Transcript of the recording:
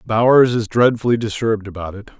Bowers is dreadfully disturbed about it.